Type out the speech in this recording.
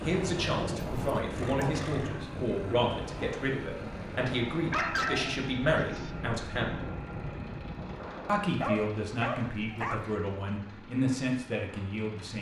Here was a chance to provide for one of his daughters, or rather to get rid of her, and he agreed that she should be married out of hand. The hockey field does not compete with the fertile one in the sense that it can yield the same